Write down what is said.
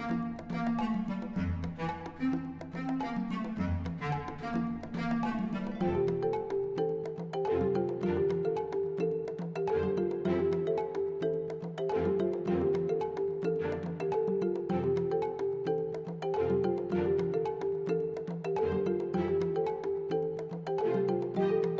(no speech)